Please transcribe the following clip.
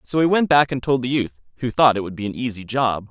So he went back and told the youth, who thought it would be an easy job.